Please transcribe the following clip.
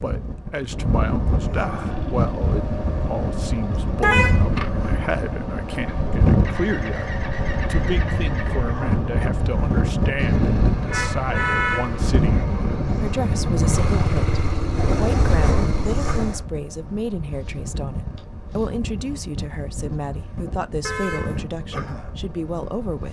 But as to my uncle's death, well, it all seems blowing up in my head and I can't get it clear yet. It's a big thing for a man to have to understand and decide in one sitting. Her dress was a simple coat, a white crown with little green sprays of maidenhair traced on it. I will introduce you to her, said Maddie, who thought this fatal introduction should be well over with.